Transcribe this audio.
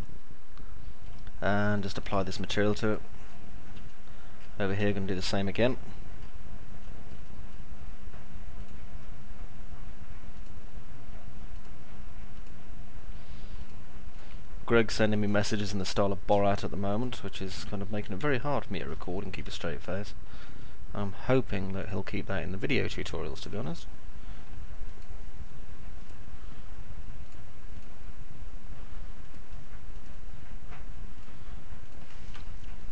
and just apply this material to it. Over here, going to do the same again. Greg's sending me messages in the style of Borat at the moment, which is kind of making it very hard for me to record and keep a straight face. I'm hoping that he'll keep that in the video tutorials, to be honest.